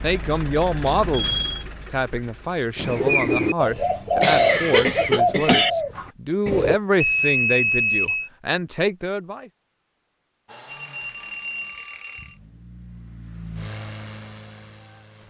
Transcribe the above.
Hey, come your marbles! Tapping the fire shovel on the hearth to add force to his words. Do everything they bid you, and take their advice.